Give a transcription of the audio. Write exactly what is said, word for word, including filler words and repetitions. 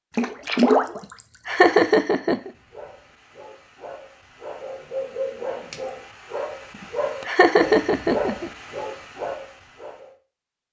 (no speech)